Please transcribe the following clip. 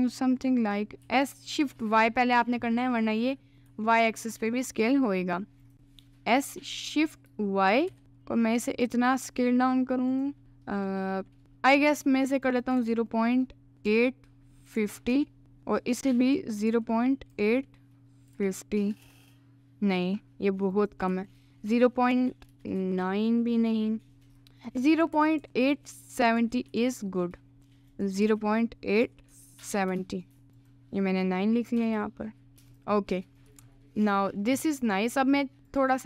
Something like S shift Y पहले आपने करना है, वरना ये Y एक्सिस पे भी स्केल होएगा। S शिफ्ट Y और मैं इसे इतना स्केल डाउन करूँ, आई गेस मैं इसे कर लेता हूँ 0.850 और इसे भी 0.850, नहीं ये बहुत कम है, 0.9 भी नहीं, 0.870 इज़ गुड, 0.870 ये मैंने 9 लिख लिया यहाँ पर। Okay now this is nice. अब मैं थोड़ा सा